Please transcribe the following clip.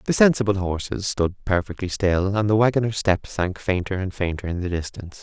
The sensible horses stood perfectly still, and the waggoner's steps sank fainter and fainter in the distance.